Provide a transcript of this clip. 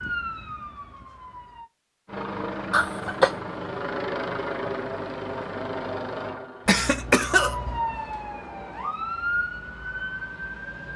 (no speech)